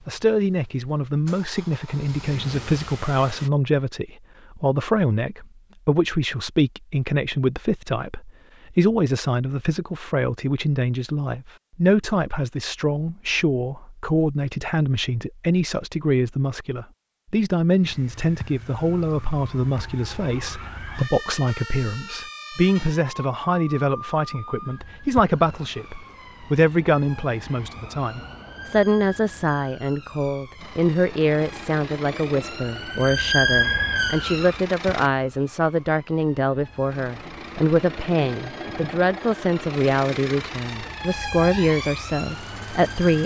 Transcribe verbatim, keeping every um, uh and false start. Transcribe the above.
A sturdy neck is one of the most significant indications of physical prowess and longevity, while the frail neck, of which we shall speak in connection with the fifth type, is always a sign of the physical frailty which endangers life. No type has this strong, sure, coordinated hand machine to any such degree as the muscular. These dimensions tend to give the whole lower part of the muscular's face a box-like appearance. Being possessed of a highly developed fighting equipment, he's like a battleship, with every gun in place most of the time. Sudden as a sigh and cold. In her ear it sounded like a whisper or a shudder, and she lifted up her eyes and saw the darkening dell before her, and with a pang, the dreadful sense of reality returned. A score of years or so, at three